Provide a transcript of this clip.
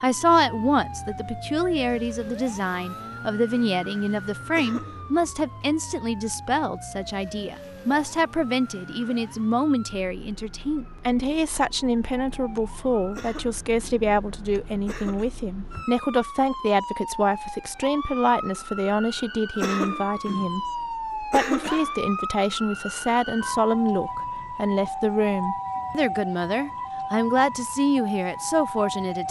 I saw at once that the peculiarities of the design, of the vignetting, and of the frame must have instantly dispelled such idea, must have prevented even its momentary entertainment. And he is such an impenetrable fool that you'll scarcely be able to do anything with him. Nekhludoff thanked the advocate's wife with extreme politeness for the honour she did him in inviting him, but refused the invitation with a sad and solemn look, and left the room. There, good mother, I am glad to see you here at so fortunate a